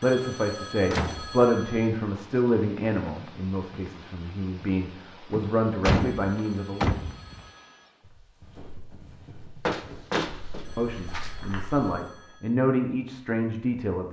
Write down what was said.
Let it suffice to say, blood obtained from a still living animal, in most cases from a human being, was run directly by means of a motion in the sunlight, and noting each strange detail of